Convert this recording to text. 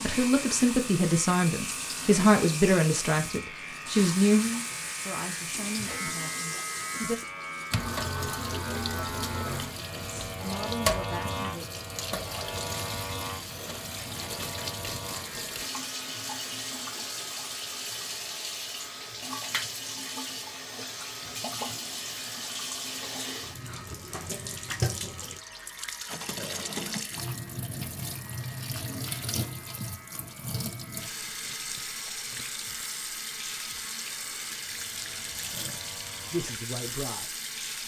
But her look of sympathy had disarmed him. His heart was bitter and distracted. She was near him. Her eyes were shining with compassion. He just nodding her back and wait. This is the right bride.